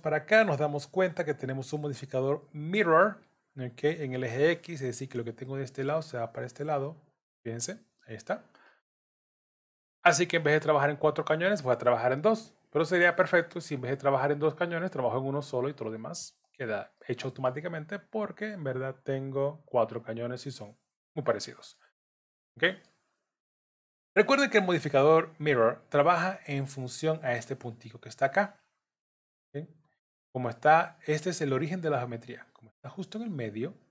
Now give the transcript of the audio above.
para acá, nos damos cuenta que tenemos un modificador mirror, ¿okay? En el eje X, es decir, que lo que tengo de este lado se va para este lado. Fíjense, ahí está. Así que en vez de trabajar en 4 cañones, voy a trabajar en 2. Pero sería perfecto si en vez de trabajar en 2 cañones, trabajo en uno solo y todo lo demás queda hecho automáticamente porque en verdad tengo 4 cañones y son muy parecidos. ¿Okay? Recuerden que el modificador mirror trabaja en función a este puntico que está acá. ¿Okay? Como está, este es el origen de la geometría. Como está justo en el medio,